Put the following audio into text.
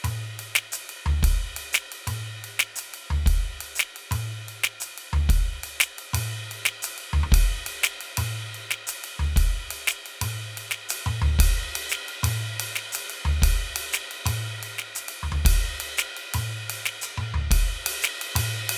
(no speech)